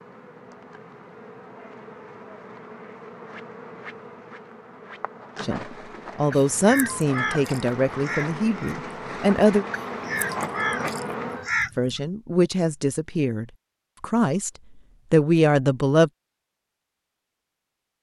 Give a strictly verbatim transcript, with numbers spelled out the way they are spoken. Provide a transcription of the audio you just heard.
Although some seem taken directly from the Hebrew, and other version which has disappeared. Christ, that we are the beloved